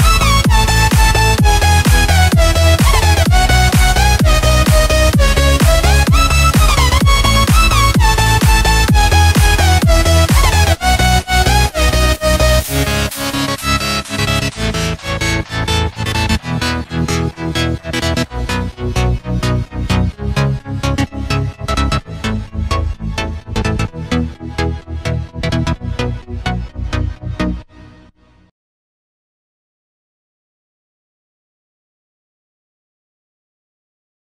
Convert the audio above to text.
(no speech)